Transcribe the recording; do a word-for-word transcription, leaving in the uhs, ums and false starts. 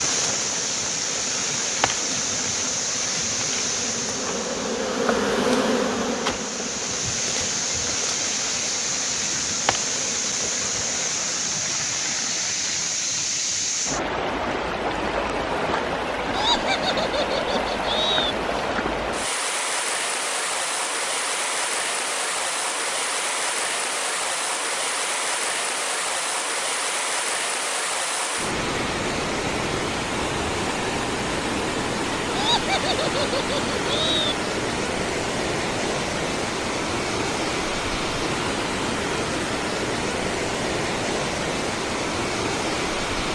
(no speech)